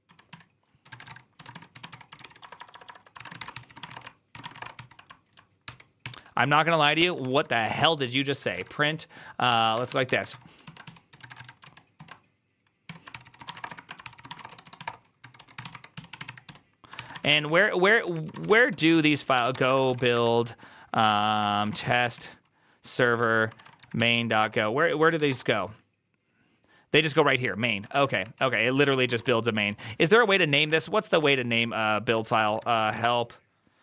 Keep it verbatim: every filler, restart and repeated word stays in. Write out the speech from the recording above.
I'm not going to lie to you. What the hell did you just say? Print. Uh, let's go like this. And where where where do these files go? Build um, test server main.go. Where where do these go? They just go right here, main. Okay, okay. It literally just builds a main. Is there a way to name this? What's the way to name a build file? Uh, help